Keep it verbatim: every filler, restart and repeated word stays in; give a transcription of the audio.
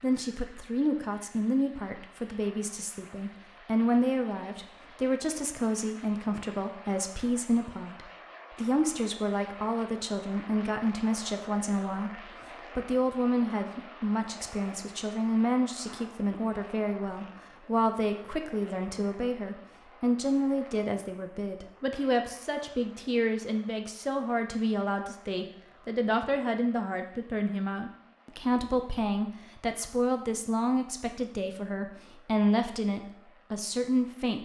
Then she put three new cots in the new part for the babies to sleep in, and when they arrived, they were just as cozy and comfortable as peas in a pod. The youngsters were like all other children and got into mischief once in a while, but the old woman had much experience with children and managed to keep them in order very well, while they quickly learned to obey her, and generally did as they were bid. But he wept such big tears and begged so hard to be allowed to stay that the doctor hadn't the heart to turn him out. Accountable pang that spoiled this long-expected day for her and left in it a certain faint